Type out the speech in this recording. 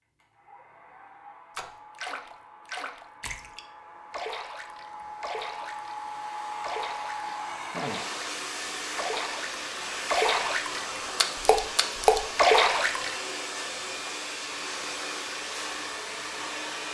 (no speech)